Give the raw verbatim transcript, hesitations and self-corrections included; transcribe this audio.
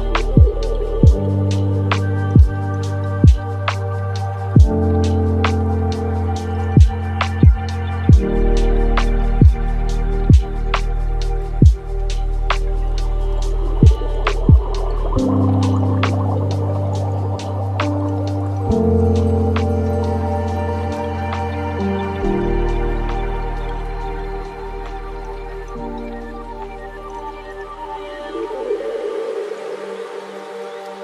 (no speech)